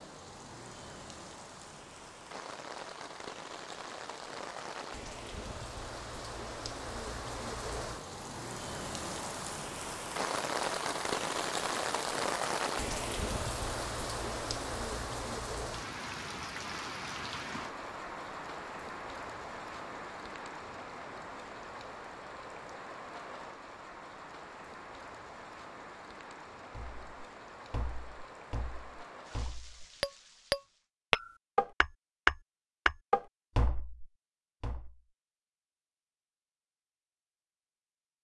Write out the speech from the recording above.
(no speech)